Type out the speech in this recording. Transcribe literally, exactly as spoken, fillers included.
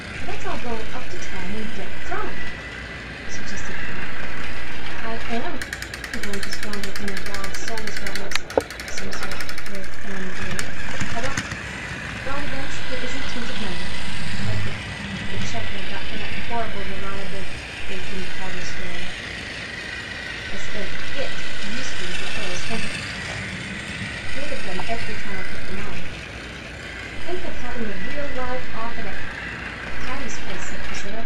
Let's all go up to ten and get drunk, suggested Pat. I am. People just wandered in the wild souls realms, some sort of M D. I don't. Well, events, there isn't tons of money. Like the, the check I got for that horrible, reliable baking powder store. I said it used to be because I hated them every time I put them on. Think of having a real live offer at Patty's place at the